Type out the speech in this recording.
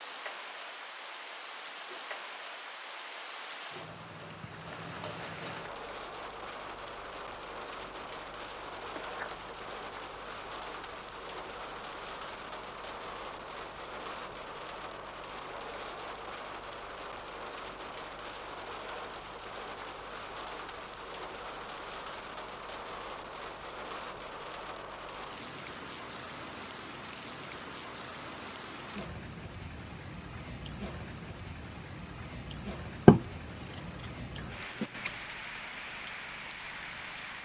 (no speech)